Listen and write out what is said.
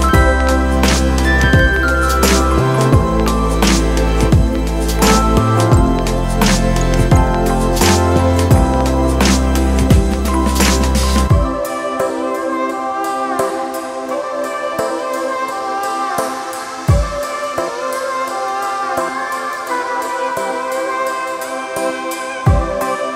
(no speech)